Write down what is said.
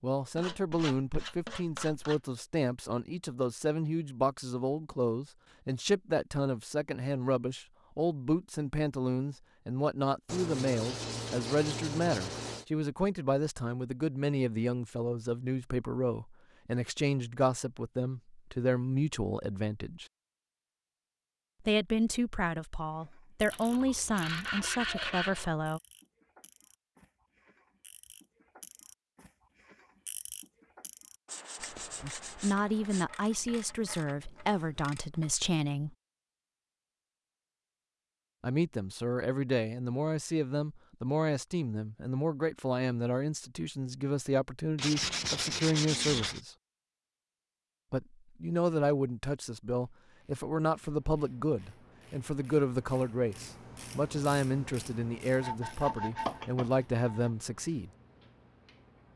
Well, Senator Balloon put 15 cents worth of stamps on each of those 7 huge boxes of old clothes and shipped that ton of second-hand rubbish, old boots and pantaloons and whatnot through the mails as registered matter. She was acquainted by this time with a good many of the young fellows of Newspaper Row, and exchanged gossip with them to their mutual advantage. They had been too proud of Paul, their only son and such a clever fellow. Not even the iciest reserve ever daunted Miss Channing. I meet them, sir, every day, and the more I see of them, the more I esteem them, and the more grateful I am that our institutions give us the opportunity of securing your services. But you know that I wouldn't touch this bill if it were not for the public good, and for the good of the colored race, much as I am interested in the heirs of this property and would like to have them succeed.